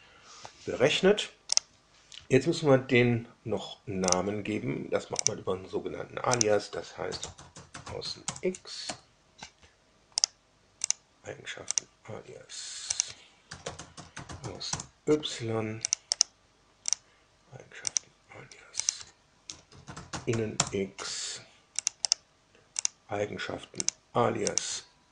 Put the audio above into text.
berechnet. Jetzt müssen wir den noch einen Namen geben. Das macht man über einen sogenannten Alias, das heißt außen x, Eigenschaften Alias, außen y, Eigenschaften Alias, innen x, Eigenschaften Alias